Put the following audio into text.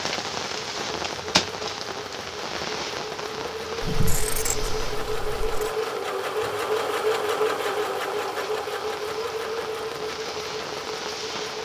(no speech)